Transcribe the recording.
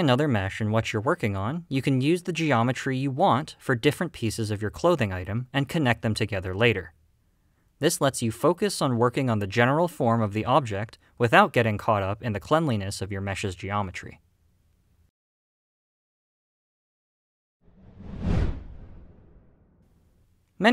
another mesh in what you're working on, you can use the geometry you want for different pieces of your clothing item and connect them together later. This lets you focus on working on the general form of the object without getting caught up in the cleanliness of your mesh's geometry.